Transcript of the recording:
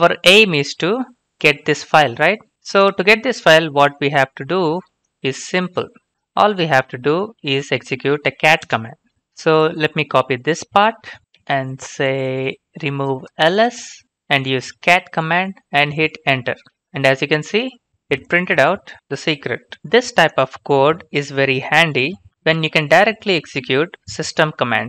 our aim is to get this file, right? So to get this file, what we have to do is simple. All we have to do is execute a cat command. So let me copy this part and say remove ls and use cat command and hit enter. And as you can see, it printed out the secret. This type of code is very handy when you can directly execute system commands.